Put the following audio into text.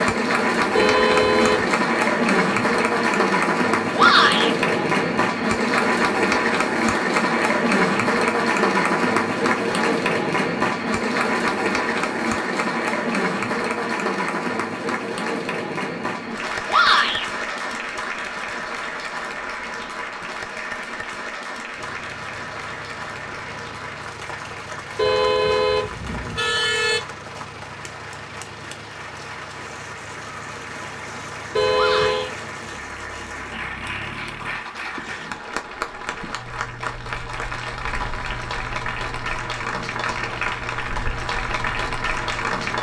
(no speech)